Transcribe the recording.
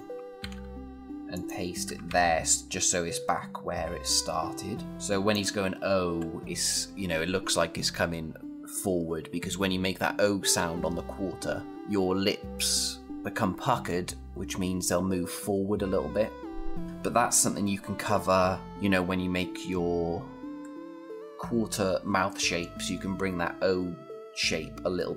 and paste it there, just so it's back where it started. So when he's going O, it's, you know, it looks like it's coming forward, because when you make that O sound on the quarter, your lips become puckered, which means they'll move forward a little bit. But that's something you can cover, you know, when you make your quarter mouth shapes, you can bring that O shape a little